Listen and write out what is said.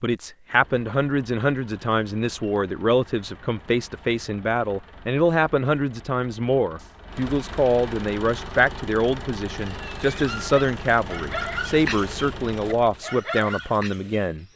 But it's happened hundreds and hundreds of times in this war that relatives have come face to face in battle, and it'll happen hundreds of times more. Bugles called, and they rushed back to their old position, just as the Southern cavalry, sabers circling aloft, swept down upon them again.